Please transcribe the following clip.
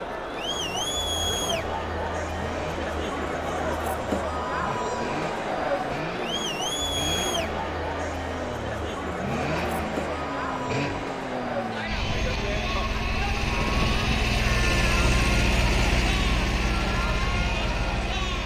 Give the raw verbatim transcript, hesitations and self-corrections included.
(no speech)